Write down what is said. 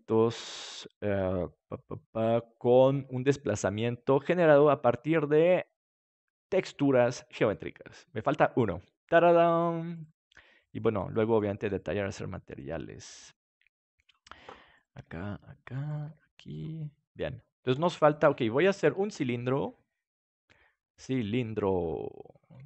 con un desplazamiento generado a partir de texturas geométricas. Me falta uno. ¡Taradán! Y bueno, luego obviamente detallar, hacer materiales. Acá, aquí. Bien. Entonces nos falta, ok, voy a hacer un cilindro.